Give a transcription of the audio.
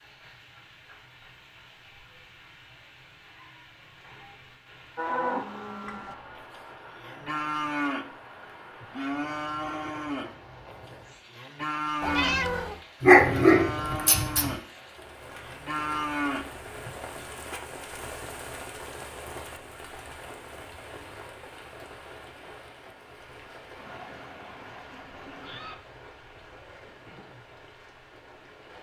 (no speech)